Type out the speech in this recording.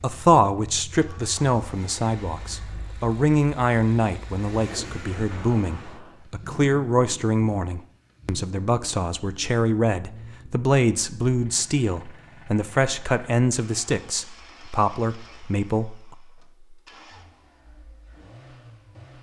A thaw which stripped the snow from the sidewalks. A ringing iron night when the lakes could be heard booming. A clear, roistering morning. The of their bucksaws were cherry red, the blades blued steel, and the fresh-cut ends of the sticks, poplar, maple,